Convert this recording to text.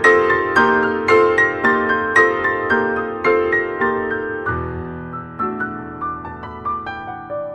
(no speech)